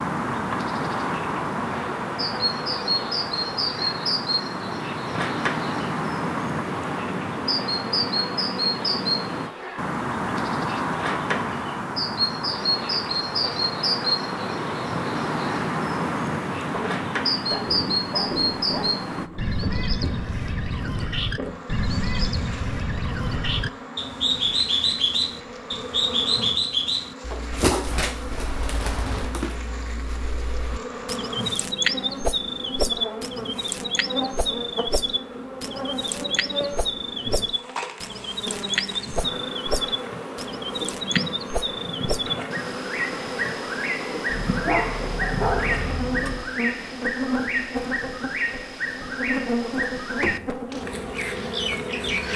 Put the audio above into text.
(no speech)